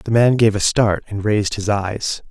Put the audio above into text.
The man gave a start and raised his eyes.